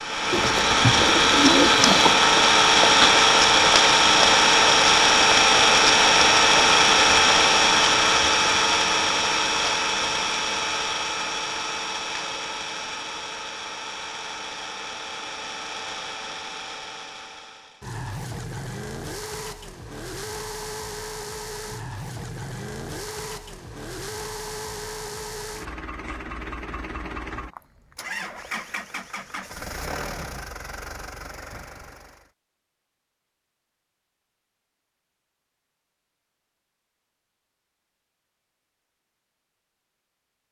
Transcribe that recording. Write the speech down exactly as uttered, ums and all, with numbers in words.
(no speech)